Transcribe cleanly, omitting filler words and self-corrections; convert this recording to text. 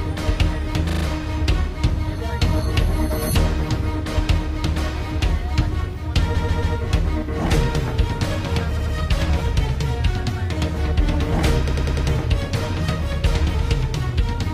(no speech)